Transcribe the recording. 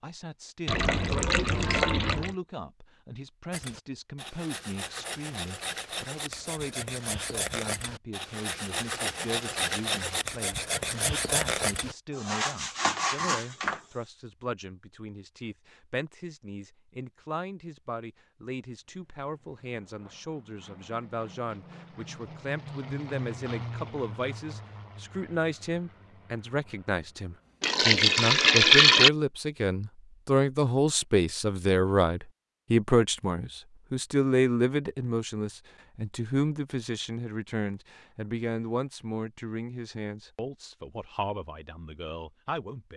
I sat still, for I could not see nor look up, and his presence discomposed me extremely, but I was sorry to hear myself the unhappy occasion of Mrs. Jervis's losing his place, and hoped that may be still made up. Delarey thrust his bludgeon between his teeth, bent his knees, inclined his body, laid his 2 powerful hands on the shoulders of Jean Valjean, which were clamped within them as in a couple of vices, scrutinized him, and recognized him. He did not open their lips again during the whole space of their ride. He approached Marius, who still lay livid and motionless, and to whom the physician had returned, and began once more to wring his hands. "False, for what harm have I done the girl? I won't bear